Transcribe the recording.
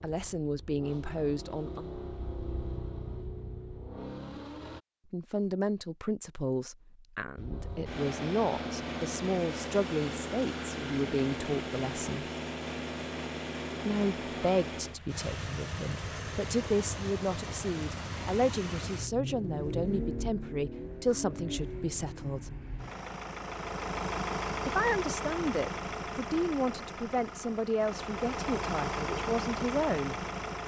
A lesson was being imposed on fundamental principles, and it was not the small struggling states who were being taught the lesson. Now begged to be taken with him, but to this he would not accede, alleging that his sojourn there would only be temporary till something should be settled. If I understand it, the Dean wanted to prevent somebody else from getting a title which wasn't his own.